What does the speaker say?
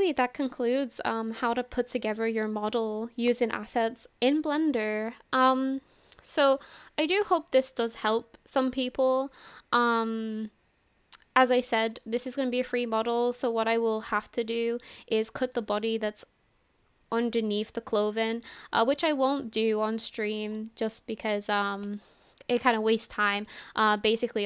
That concludes how to put together your model using assets in Blender. So I do hope this does help some people. As I said, this is going to be a free model, so what I will have to do is cut the body that's underneath the clothing, which I won't do on stream just because it kind of wastes time. Basically